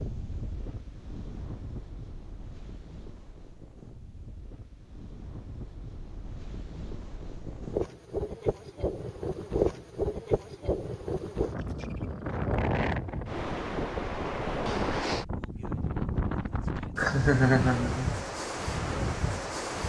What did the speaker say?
(no speech)